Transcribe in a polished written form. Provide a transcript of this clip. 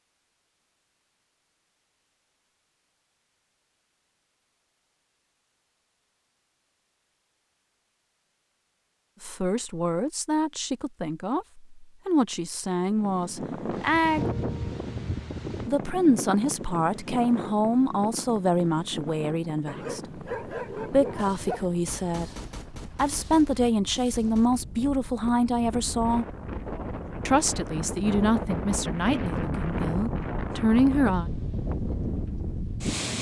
First words that she could think of, and what she sang was egg. The prince, on his part, came home also very much wearied and vexed. "Big Kafiku," he said, "I've spent the day in chasing the most beautiful hind I ever saw." "Trust at least that you do not think Mr. Knightley looking ill," turning her on.